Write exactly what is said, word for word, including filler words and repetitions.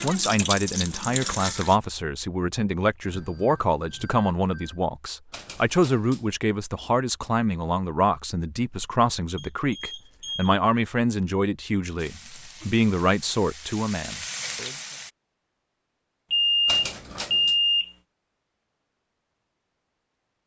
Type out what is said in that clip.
Once I invited an entire class of officers who were attending lectures at the War College to come on one of these walks. I chose a route which gave us the hardest climbing along the rocks and the deepest crossings of the creek, and my army friends enjoyed it hugely, being the right sort to a man.